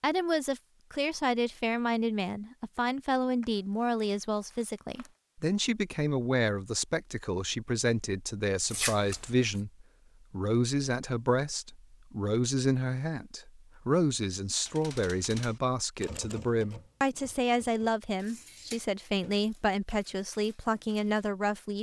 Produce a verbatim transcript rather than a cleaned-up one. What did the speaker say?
Adam was a clear-sighted, fair-minded man, a fine fellow indeed, morally as well as physically. Then she became aware of the spectacle she presented to their surprised vision. Roses at her breast, roses in her hat, roses and strawberries in her basket to the brim. "Try to say as I love him," she said faintly, but impetuously, plucking another rough leaf